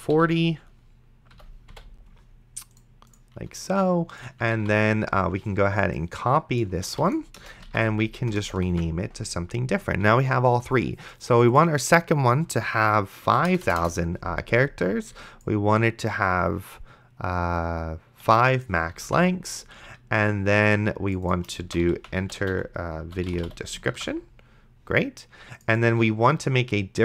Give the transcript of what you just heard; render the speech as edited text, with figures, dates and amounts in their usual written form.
40, like so, and then we can go ahead and copy this one, and we can just rename it to something different. Now we have all three. So we want our second one to have 5,000 characters. We want it to have 5 max lengths, and then we want to do enter video description. Great. And then we want to make a different